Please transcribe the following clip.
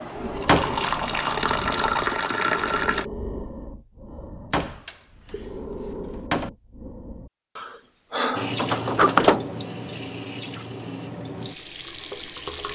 (no speech)